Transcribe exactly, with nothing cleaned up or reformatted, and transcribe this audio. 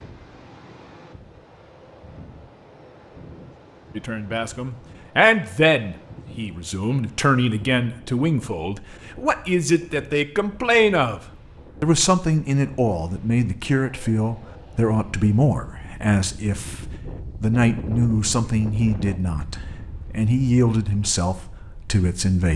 returned Bascom. And then, he resumed, turning again to Wingfold, what is it that they complain of? There was something in it all that made the curate feel there ought to be more, as if the knight knew something he did not, and he yielded himself to its invasion.